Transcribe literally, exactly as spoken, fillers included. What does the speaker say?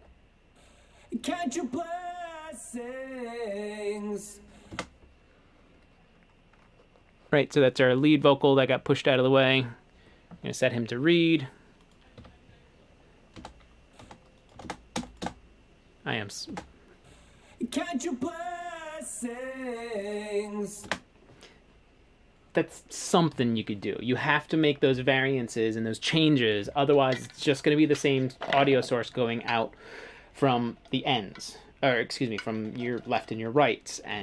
Count your blessings. Right, so that's our lead vocal that got pushed out of the way. I'm going to set him to read. I am... Count your blessings. That's something you could do. You have to make those variances and those changes. Otherwise, it's just going to be the same audio source going out from the ends. Or, excuse me, from your left and your right. And